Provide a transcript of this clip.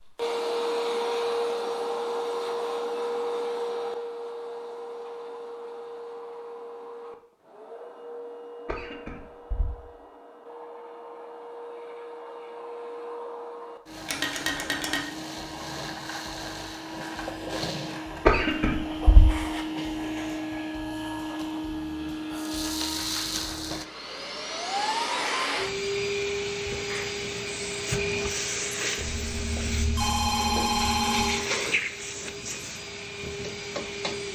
(no speech)